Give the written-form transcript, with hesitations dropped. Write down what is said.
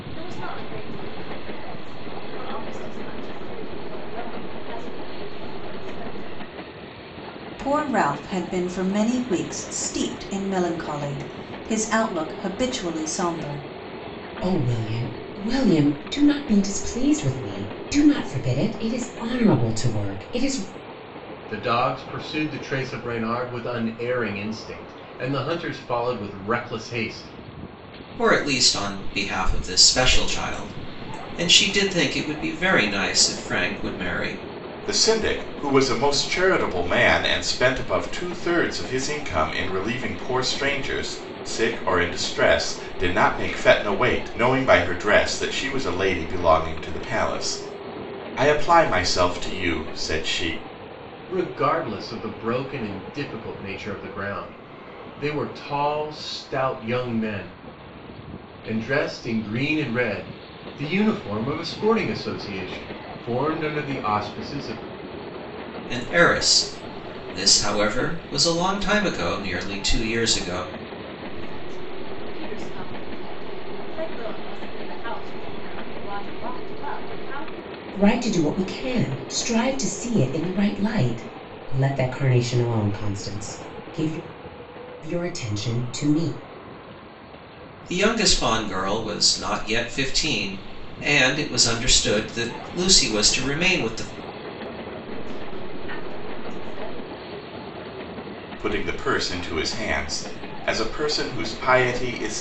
There was not a great deal for her to get, for almost as much as the lady could go, as would be expected. Poor Ralph had been for many weeks steeped in melancholy, his outlook habitually sombre. Oh, William, do not be displeased with me. Do not forbid it. It is honorable to work. It is... The dogs pursued the trace of Reynard with unerring instinct, and the hunters followed with reckless haste. Or at least on behalf of this special child. And she did think it would be very nice if Frank would marry. The syndic, who was a most charitable man and spent above 2/3 of his income in relieving poor strangers, sick or in distress, did not make Fetnah wait, knowing by her dress that she was a lady belonging to the palace. "I apply myself to you," said she. Regardless of the broken and difficult nature of the ground, they were tall, stout young men, and dressed in green and red, the uniform of a sporting association, formed under the auspices of an heiress. This, however, was a long time ago, nearly 2 years ago. Right to do what we can. Strive to see it in the right light. Let that carnation alone, Constance. Give your attention to me. The youngest Fawn girl was not yet 15, and it was understood that Lucy was to remain with the... Putting the purse into his hands, as a person whose piety is